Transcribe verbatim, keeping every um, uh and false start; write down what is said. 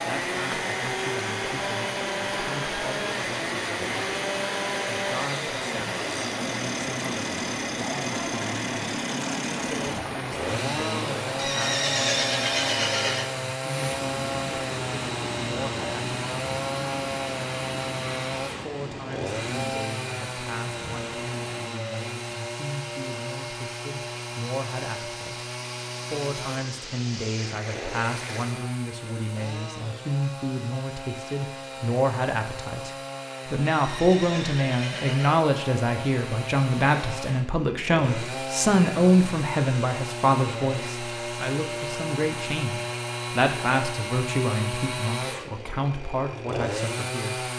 Four times ten days I have passed wandering this woody maze, and human food nor tasted, nor had appetite. But now, full-grown to man, acknowledged as I hear by John the Baptist, and in public shown, son owned from heaven by his Father's voice, I look for some great change. That fast to virtue I impute not, or count part of what I suffer here.